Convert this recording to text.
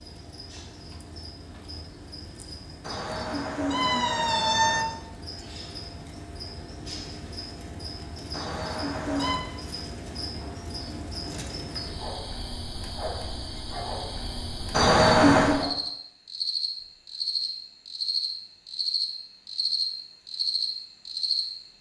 (no speech)